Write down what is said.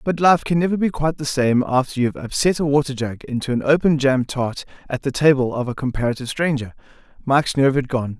But life can never be quite the same after you've upset a water jug into an open jam tart at the table of a comparative stranger. Mike's nerve had gone.